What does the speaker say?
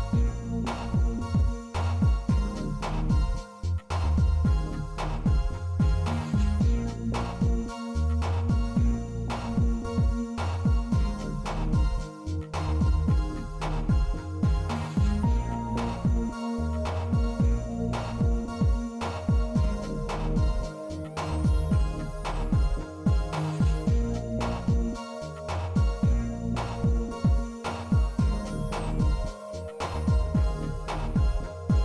(no speech)